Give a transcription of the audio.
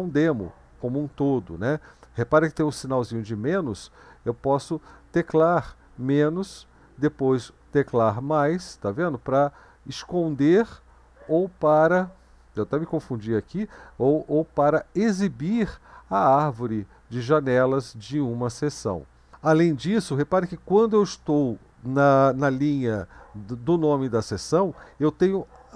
demo como um todo, né? Repara que tem um sinalzinho de menos, eu posso teclar menos, depois teclar mais, tá vendo? Para esconder ou para, eu até me confundi aqui, ou para exibir a árvore de janelas de uma seção. Além disso, repare que quando eu estou na linha do nome da seção, eu tenho